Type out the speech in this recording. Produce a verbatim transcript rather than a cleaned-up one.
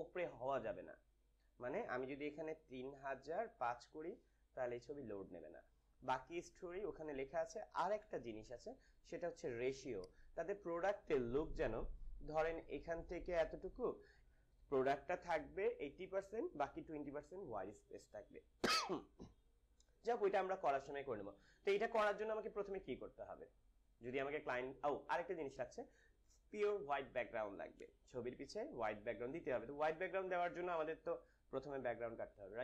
উপরে হওয়া যাবে না, মানে আমি যদি এখানে তিন হাজার পাঁচ করি তাহলে এই ছবি লোড নেবে না। বাকি স্টোরি ওখানে লেখা আছে। আর একটা জিনিস আছে, সেটা হচ্ছে রেশিও। তাদের প্রোডাক্টের লুক যেন ধরেন এখান থেকে এতটুকু প্রোডাক্টটা থাকবে এইটি পার্সেন্ট, বাকি টোয়েন্টি পার্সেন্ট হোয়াইট স্পেস থাকবে। যাক, ওইটা আমরা করার সময় করে নেবো। তো এটা করার জন্য আমাকে প্রথমে কি করতে হবে, যদি আমাকে ক্লায়েন্ট ও আরেকটা জিনিস লাগছে, পিওর হোয়াইট ব্যাকগ্রাউন্ড লাগবে, ছবির পিছে হোয়াইট ব্যাকগ্রাউন্ড দিতে হবে। তো হোয়াইট ব্যাকগ্রাউন্ড দেওয়ার জন্য আমাদের তো প্রথমে ব্যাকগ্রাউন্ড কাটতে হবে।